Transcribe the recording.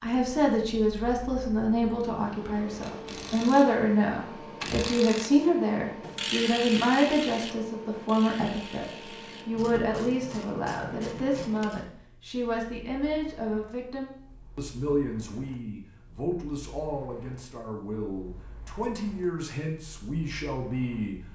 I have said that she was restless and unable to occupy herself, and whether or no, if you had seen her there, you would have admired the justice of the former epithet, you would at least have allowed that at this moment she was the image of a victim. Millions we, voteless all against our will, 20 years hence we shall be